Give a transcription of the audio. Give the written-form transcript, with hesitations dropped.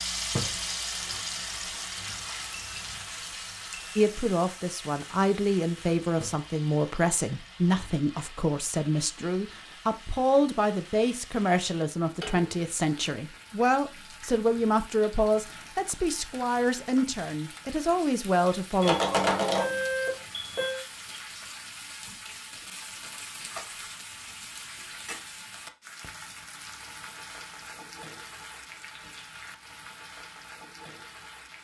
He had put off this one idly in favour of something more pressing. "Nothing, of course," said Miss Drew, appalled by the base commercialism of the 20th century. "Well," said William after a pause, "let's be Squire's intern. It is always well to follow..."